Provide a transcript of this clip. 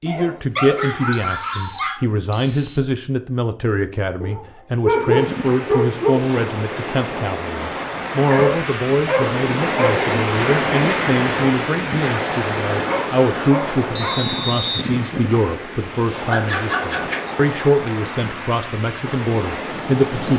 Eager to get into the action, he resigned his position at the military academy and was transferred to his former regiment, the 10th Cavalry. Moreover, the boys had made a nickname for their leader, and nicknames mean a great deal in student life. Our troops were to be sent across the seas to Europe for the first time in history. Very shortly was sent across the Mexican border in the pursuit